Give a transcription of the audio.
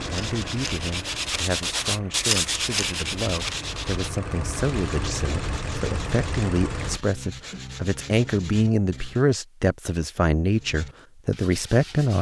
and indeed to him, to have a strong assurance attributed below, there was something so religious in it, so affectingly expressive of its anchor being in the purest depths of his fine nature, that the respect and